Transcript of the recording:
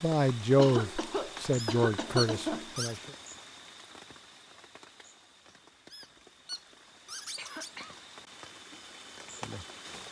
By Jove, said George Curtis.